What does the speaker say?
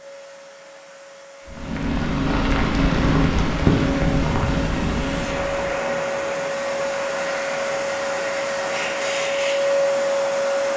(no speech)